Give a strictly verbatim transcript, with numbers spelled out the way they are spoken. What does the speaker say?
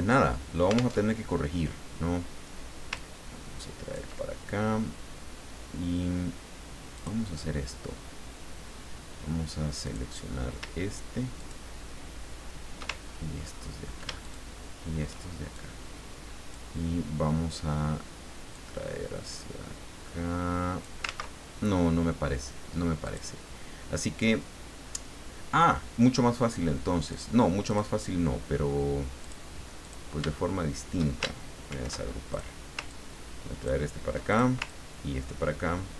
nada, lo vamos a tener que corregir, ¿no? Vamos a traer para acá y vamos a hacer esto. Vamos a seleccionar este y estos de acá y estos de acá y vamos a traer hacia acá. No, no me parece, no me parece. Así que, ah, mucho más fácil entonces. No, mucho más fácil no, pero pues de forma distinta. Voy a desagrupar. Voy a traer este para acá y este para acá